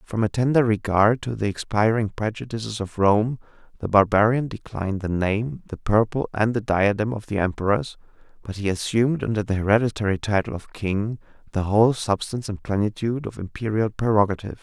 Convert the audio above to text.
From a tender regard to the expiring prejudices of Rome, the barbarian declined the name, the purple, and the diadem of the emperors, but he assumed under the hereditary title of king the whole substance and plenitude of imperial prerogative.